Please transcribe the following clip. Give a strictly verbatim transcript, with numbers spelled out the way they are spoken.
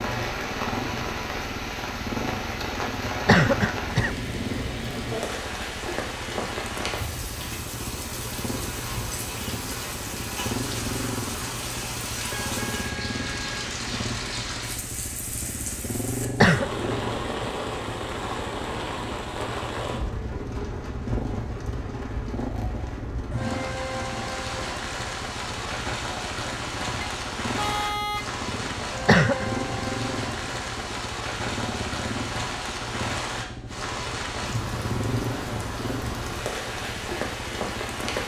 (no speech)